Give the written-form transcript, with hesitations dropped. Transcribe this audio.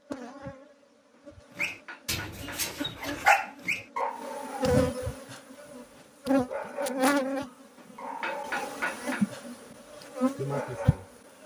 (no speech)